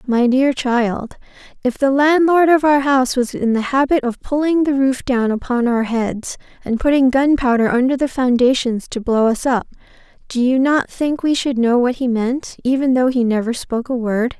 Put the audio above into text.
My dear child, if the landlord of our house was in the habit of pulling the roof down upon our heads and putting gunpowder under the foundations to blow us up, do you not think we should know what he meant, even though he never spoke a word?